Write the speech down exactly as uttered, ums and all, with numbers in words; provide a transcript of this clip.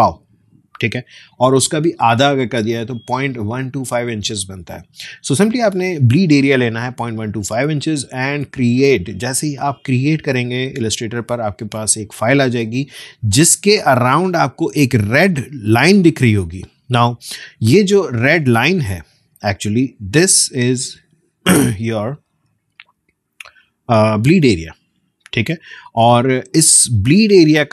ठीक है, और उसका भी आधा अगर कर दिया है तो point one two five inches बनता है। सो सिंपली आपने ब्लीड एरिया लेना है point one two five inches and create. जैसे ही आप क्रिएट करेंगे इलस्ट्रेटर पर आपके पास एक फाइल आ जाएगी जिसके अराउंड आपको एक रेड लाइन दिख रही होगी। नाउ ये जो रेड लाइन है actually this is your bleed area, ठीक है, और इस ब्लीड एरिया